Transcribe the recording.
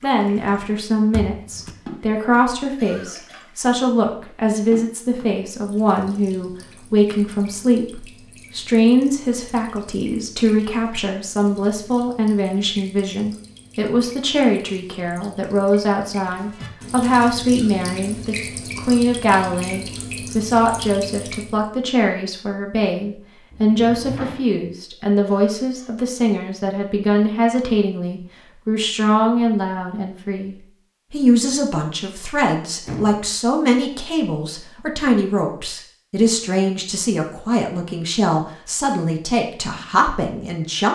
Then, after some minutes, there crossed her face such a look as visits the face of one who, waking from sleep, strains his faculties to recapture some blissful and vanishing vision. It was the cherry tree carol that rose outside of how sweet Mary, the Queen of Galilee, besought Joseph to pluck the cherries for her babe, and Joseph refused, and the voices of the singers that had begun hesitatingly grew strong and loud and free. He uses a bunch of threads, like so many cables or tiny ropes. It is strange to see a quiet-looking shell suddenly take to hopping and jumping.